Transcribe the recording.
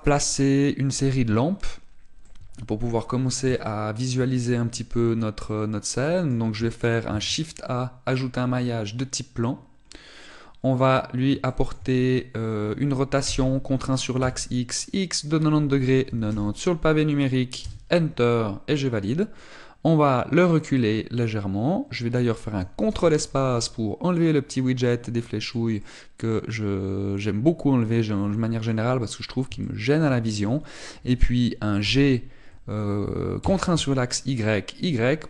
placer une série de lampes pour pouvoir commencer à visualiser un petit peu notre scène. Donc je vais faire un Shift A, ajouter un maillage de type plan. On va lui apporter une rotation, contraint sur l'axe X de 90 degrés, 90 sur le pavé numérique, Enter et je valide. On va le reculer légèrement. Je vais d'ailleurs faire un contrôle espace pour enlever le petit widget des fléchouilles que j'aime beaucoup enlever de manière générale parce que je trouve qu'il me gêne à la vision. Et puis un G contraint sur l'axe Y